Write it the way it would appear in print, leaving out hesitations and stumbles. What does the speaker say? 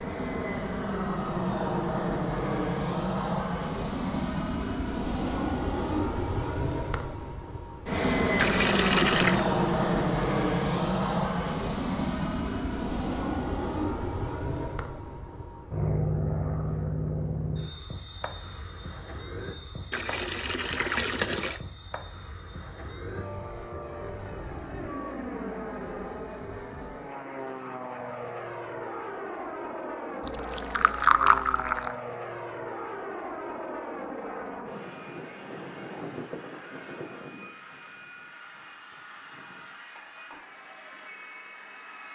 (no speech)